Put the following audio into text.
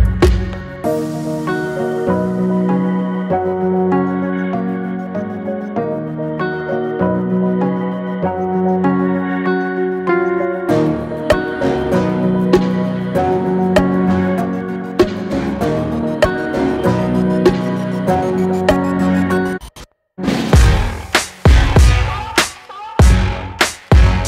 (no speech)